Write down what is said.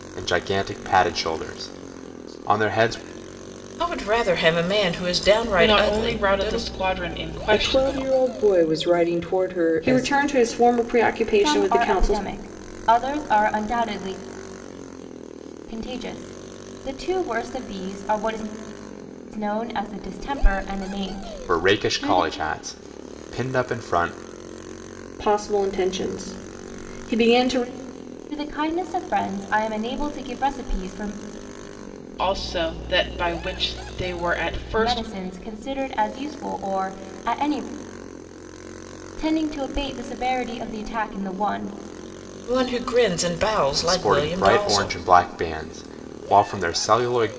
and gigantic padded shoulders. On their heads... I would rather have a man who is downright ugly. Not only routed the squadron in question. A 12-year-old boy was riding toward her. He returned to his former preoccupation with the council. Others are undoubtedly contagious. The two worst of these are what is known as the distemper and the mange. Were rakish college hats, pinned up in front. Possible intentions. He began to... Through the kindness of friends, I am enabled to give recipes for... Also, that by which they were at first... medicines considered as useful or, at any tending to abate the severity of the attack in the one. One who grins and bows like William Dawson. Sporting bright orange and black bands, while from their celluloid